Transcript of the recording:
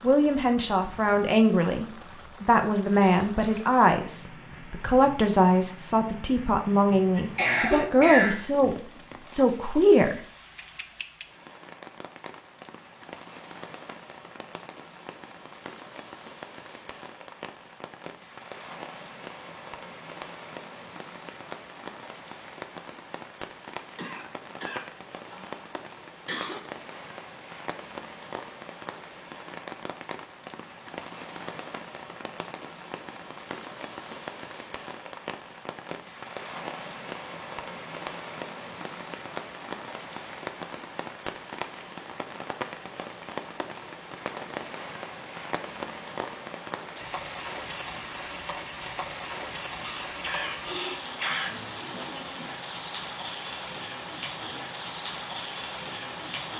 William Henshaw frowned angrily. That was the man, but his eyes, the collector's eyes, sought the teapot longingly. But that girl was so queer.